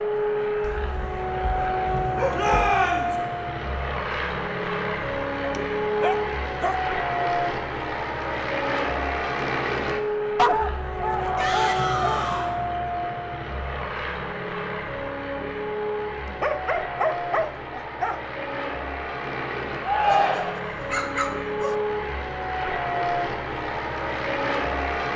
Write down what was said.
(no speech)